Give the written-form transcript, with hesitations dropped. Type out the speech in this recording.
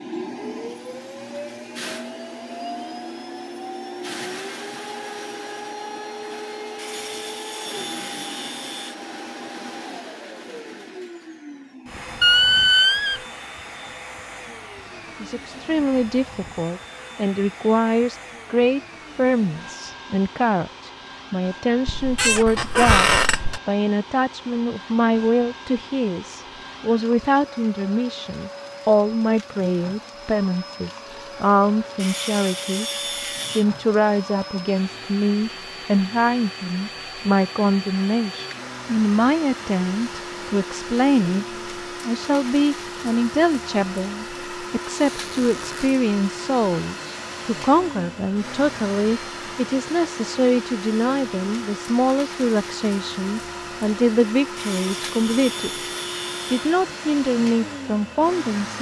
Is extremely difficult and requires great firmness and courage, my attention toward God, by an attachment of my will to His, was without intermission. All my prayers, penances, alms, and charities seemed to rise up against me and heighten my condemnation. In my attempt to explain it, I shall be unintelligible, except to experienced souls. To conquer them totally, it is necessary to deny them the smallest relaxation until the victory is completed. Did not hinder me from pondering